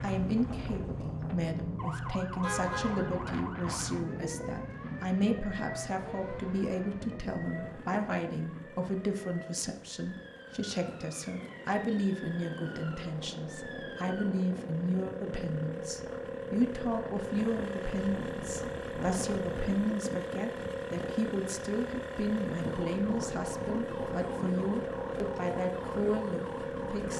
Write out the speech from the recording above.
I am incapable, madam, of taking such a liberty with you as that. I may perhaps have hoped to be able to tell her, by writing, of a different reception. She checked herself. I believe in your good intentions. I believe in your repentance. You talk of your repentance. Does your repentance forget that he would still have been my blameless husband, but for you, but by that cruel look fixed